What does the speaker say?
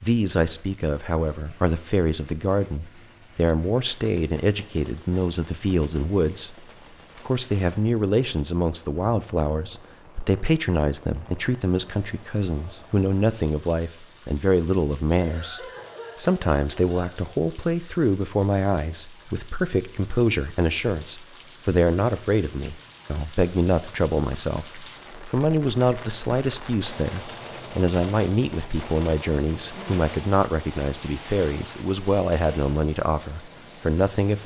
These I speak of, however, are the fairies of the garden. They are more staid and educated than those of the fields and woods. Of course they have near relations amongst the wild flowers, but they patronize them and treat them as country cousins who know nothing of life and very little of manners. Sometimes they will act a whole play through before my eyes with perfect composure and assurance, for they are not afraid of me. Oh, beg me not to trouble myself, for money was not of the slightest use there, and as I might meet with people in my journeys whom I could not recognize to be fairies, it was well I had no money to offer, for nothing if